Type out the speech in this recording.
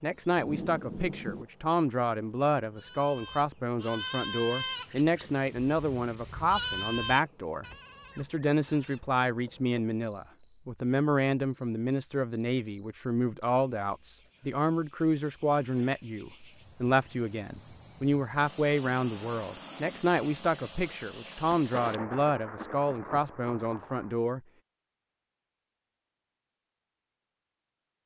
Next night we stuck a picture, which Tom drawed in blood, of a skull and crossbones on the front door, and next night another one of a coffin on the back door. Mr. Dennison's reply reached me in Manila, with a memorandum from the Minister of the Navy which removed all doubts. The armored cruiser squadron met you, and left you again, when you were halfway round the world. Next night we stuck a picture, which Tom drawed in blood, of a skull and crossbones on the front door,